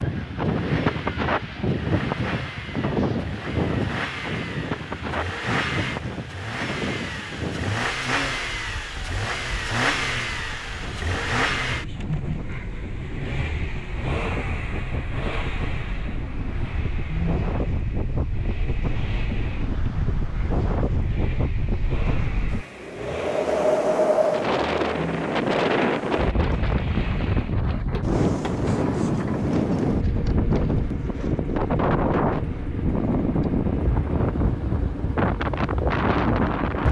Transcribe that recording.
(no speech)